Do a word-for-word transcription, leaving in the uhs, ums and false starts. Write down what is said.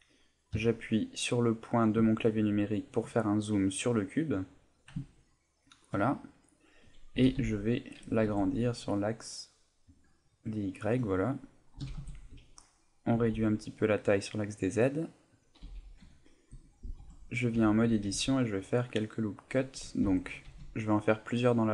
J'appuie sur le point de mon clavier numérique pour faire un zoom sur le cube. Voilà. Et je vais l'agrandir sur l'axe des Y, voilà. On réduit un petit peu la taille sur l'axe des Z. Je viens en mode édition et je vais faire quelques loop cuts. Donc, je vais en faire plusieurs dans la